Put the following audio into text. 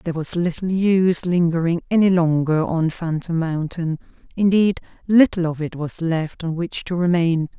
There was little use lingering any longer on Phantom Mountain. Indeed, little of it was left on which to remain.